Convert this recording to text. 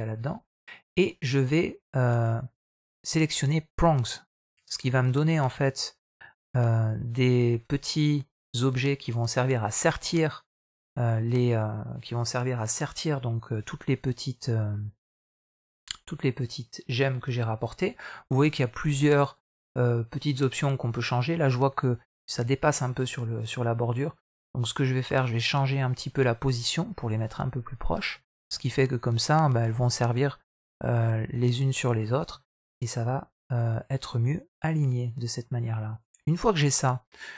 là-dedans. Et je vais sélectionner prongs, ce qui va me donner en fait des petits objets qui vont servir à sertir donc toutes les petites gemmes que j'ai rapportées. Vous voyez qu'il y a plusieurs petites options qu'on peut changer. Là je vois que ça dépasse un peu sur la bordure. Donc ce que je vais faire, je vais changer un petit peu la position pour les mettre un peu plus proches. Ce qui fait que comme ça, elles vont servir les unes sur les autres. Et ça va être mieux aligné de cette manière-là. Une fois que j'ai ça,